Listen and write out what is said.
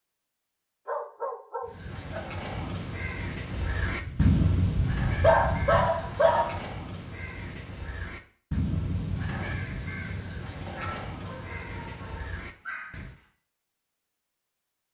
(no speech)